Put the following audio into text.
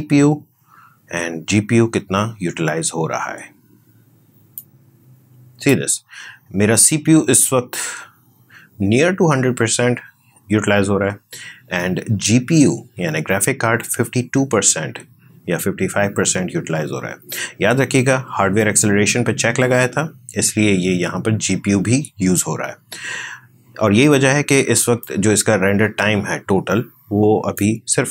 CPU and GPU कितना utilise हो रहा है। See this, मेरा CPU इस वक्त नियर टू 100% यूटिलाइज हो रहा है एंड GPU यानी ग्राफिक कार्ड 52% या 55% यूटिलाइज हो रहा है। याद रखिएगा हार्डवेयर एक्सेलरेशन पे चेक लगाया था, इसलिए ये यहाँ पर GPU भी यूज़ हो रहा है और यही वजह है कि इस वक्त जो इसका रेंडर टाइम है टोटल वो अभी सिर्फ